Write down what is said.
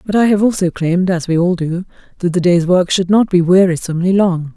But I have also claimed, as we all do, that the day's work should not be wearisomely long.